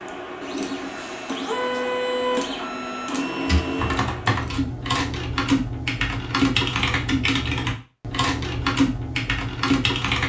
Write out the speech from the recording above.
(no speech)